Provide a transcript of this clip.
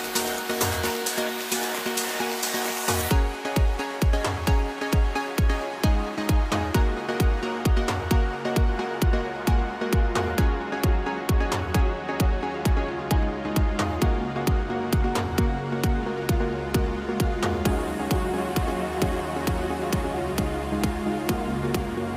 (no speech)